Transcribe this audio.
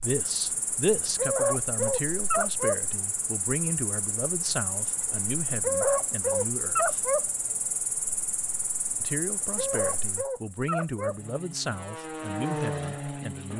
This, coupled with our material prosperity, will bring into our beloved South a new heaven and a new earth. Material prosperity will bring into our beloved South a new heaven and a new